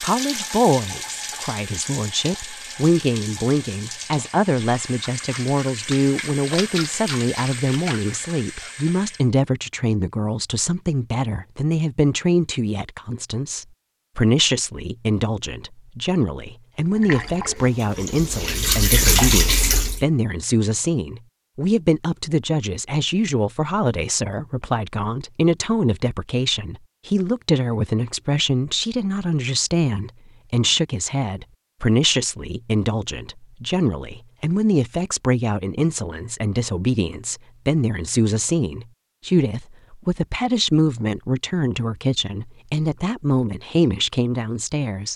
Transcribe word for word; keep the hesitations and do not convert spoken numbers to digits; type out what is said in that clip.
"College boys!" cried his lordship, winking and blinking, as other less majestic mortals do when awakened suddenly out of their morning sleep. "You must endeavor to train the girls to something better than they have been trained to yet, Constance. Perniciously indulgent, generally, and when the effects break out in insolence and disobedience, then there ensues a scene. We have been up to the judges as usual for holiday, sir," replied Gaunt, in a tone of deprecation. He looked at her with an expression she did not understand, and shook his head. "Perniciously indulgent, generally, and when the effects break out in insolence and disobedience, then there ensues a scene." Judith, with a pettish movement, returned to her kitchen, and at that moment Hamish came downstairs.